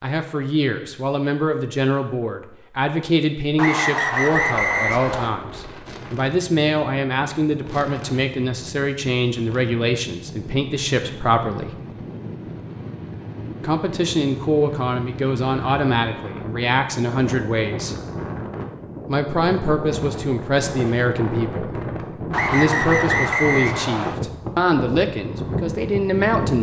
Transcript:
I have for years, while a member of the General Board, advocated painting the ship's war color at all times. And by this mail, I am asking the department to make the necessary change in the regulations and paint the ships properly. Competition in coal economy goes on automatically and reacts in 100 ways. My prime purpose was to impress the American people, and this purpose was fully achieved. On the lickings because they didn't amount to